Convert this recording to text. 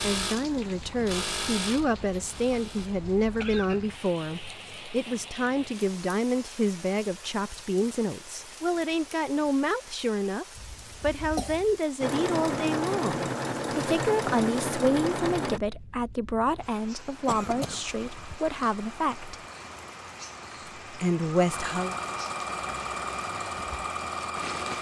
As Diamond returned, he drew up at a stand he had never been on before. It was time to give Diamond his bag of chopped beans and oats. Well, it ain't got no mouth, sure enough. But how then does it eat all day long? The figure of Undy swinging from a gibbet at the broad end of Lombard Street would have an effect. And West Hull.